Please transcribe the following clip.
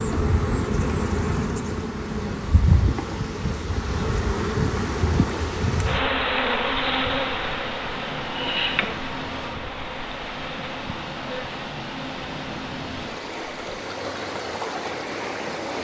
(no speech)